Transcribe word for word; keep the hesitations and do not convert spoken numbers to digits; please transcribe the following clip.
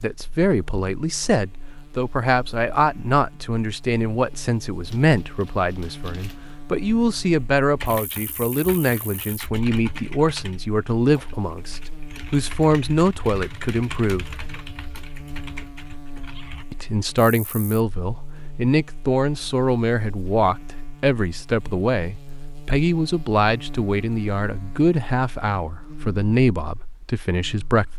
That's very politely said, though perhaps I ought not to understand in what sense it was meant, replied Miss Vernon. But you will see a better apology for a little negligence when you meet the Orsons you are to live amongst, whose forms no toilet could improve. In starting from Millville, and Nick Thorne's sorrel mare had walked every step of the way, Peggy was obliged to wait in the yard a good half hour for the nabob to finish his breakfast.